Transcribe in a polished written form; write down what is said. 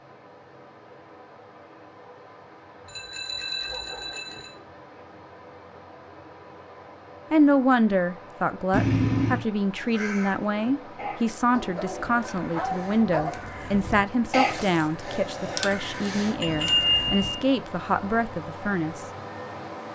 And no wonder, thought Gluck, after being treated in that way. He sauntered disconsolately to the window, and sat himself down to catch the fresh evening air, and escape the hot breath of the furnace.